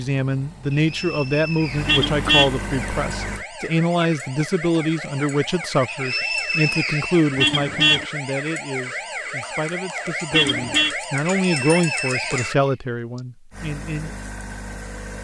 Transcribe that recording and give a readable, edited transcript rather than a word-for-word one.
examine the nature of that movement which I call the free press, to analyze the disabilities under which it suffers, and to conclude with my conviction that it is, in spite of its disabilities, not only a growing force but a salutary one.